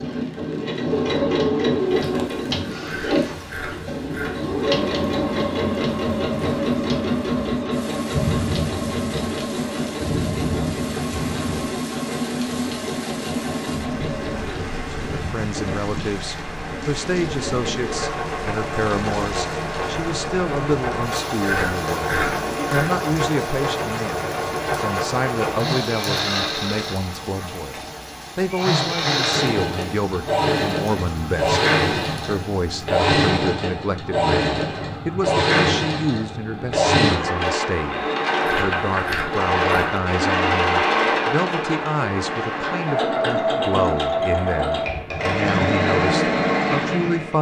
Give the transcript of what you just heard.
Friends and relatives, her stage associates, and her paramours, she was still a little unschooled in the world. I'm not usually a patient man, and the sight of that ugly devil is enough to make one's blood boil. They've always liked Lucille and Gilbert and Ormond best. Her voice had a languid, neglected range. It was the voice she used in her best scenes on the stage. Her dark, brown-black eyes on her head, velvety eyes with a kind of glow in them. And now he noticed how truly fun